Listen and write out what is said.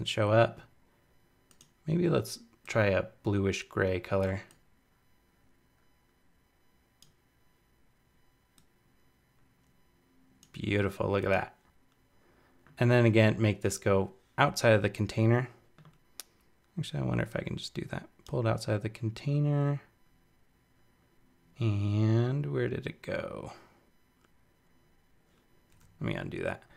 show up. Maybe let's try a bluish gray color. Beautiful, look at that. And then again, make this go outside of the container. Actually, I wonder if I can just do that. Pull it outside of the container. And where did it go? Let me undo that.